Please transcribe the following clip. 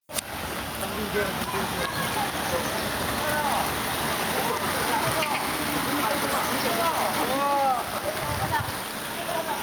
(no speech)